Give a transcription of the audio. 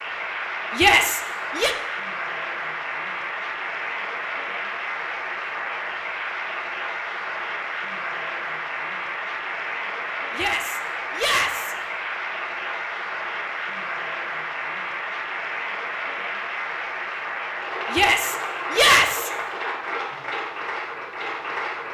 Yes! Yeah! Yes! Yes! Yes!